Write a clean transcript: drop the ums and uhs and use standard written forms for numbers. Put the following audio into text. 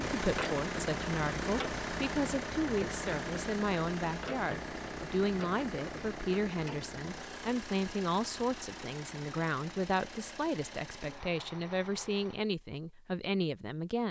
to put forth such an article because of 2 weeks' service in my own backyard, doing my bit for Peter Henderson and planting all sorts of things in the ground without the slightest expectation of ever seeing anything of any of them again.